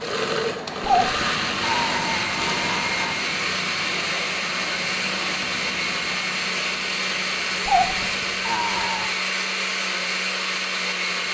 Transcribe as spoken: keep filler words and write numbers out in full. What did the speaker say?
uh